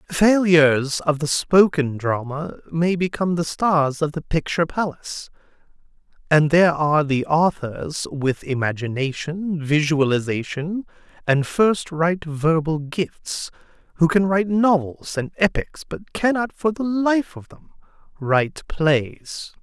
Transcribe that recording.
Failures of the spoken drama may become the stars of the picture palace. And there are the authors with imagination, visualization, and first-rate verbal gifts who can write novels and epics but cannot for the life of them write plays.